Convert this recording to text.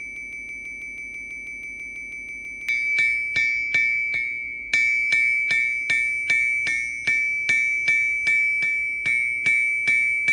(no speech)